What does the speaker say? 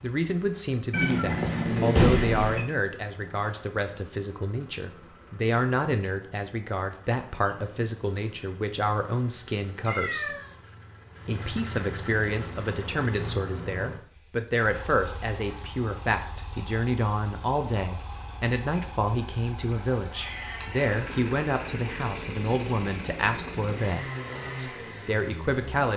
The reason would seem to be that, although they are inert as regards the rest of physical nature, they are not inert as regards that part of physical nature which our own skin covers. A piece of experience of a determinate sort is there, but there at first as a pure fact. He journeyed on all day, and at nightfall he came to a village. There he went up to the house of an old woman to ask for a bed. Their equivocality